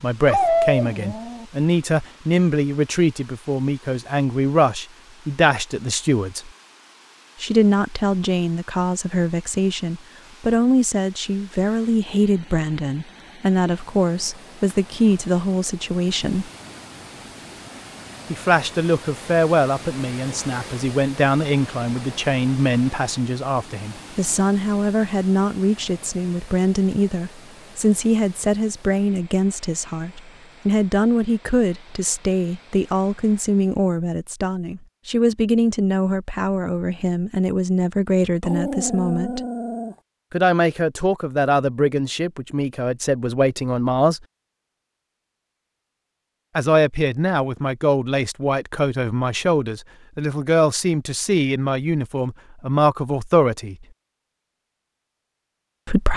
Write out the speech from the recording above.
My breath came again. Anita nimbly retreated before Miko's angry rush. He dashed at the stewards. She did not tell Jane the cause of her vexation, but only said she verily hated Brandon, and that, of course, was the key to the whole situation. He flashed a look of farewell up at me and Snap as he went down the incline with the chained men passengers after him. The sun, however, had not reached its noon with Brandon either, since he had set his brain against his heart, and had done what he could to stay the all-consuming orb at its dawning. She was beginning to know her power over him, and it was never greater than at this moment. Could I make her talk of that other brigand ship which Miko had said was waiting on Mars? As I appeared now with my gold-laced white coat over my shoulders, the little girl seemed to see in my uniform a mark of authority.